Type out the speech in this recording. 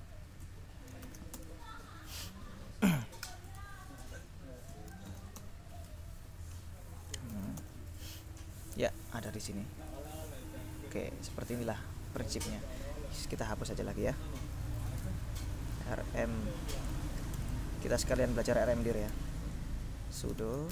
Ya, ada di sini. Oke, seperti inilah prinsipnya. Kita hapus aja lagi ya. RM. Kita sekalian belajar RM dir ya. Sudo